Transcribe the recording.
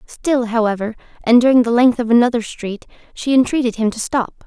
Still, however, and during the length of another street, she entreated him to stop.